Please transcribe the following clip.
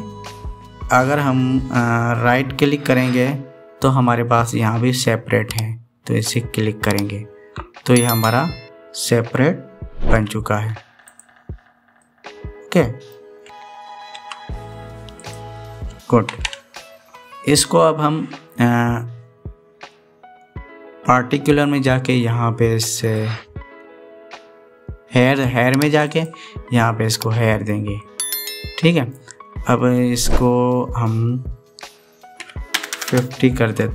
अगर हम right click करेंगे तो हमारे पास यहाँ भी सेपरेट है, तो इसे क्लिक करेंगे तो ये हमारा सेपरेट बन चुका है। Okay good. इसको अब हम पार्टिकुलर में जाके यहाँ पे इससे हेयर में जाके यहाँ पे इसको हेयर देंगे। ठीक है, अब इसको हम 50 कर देते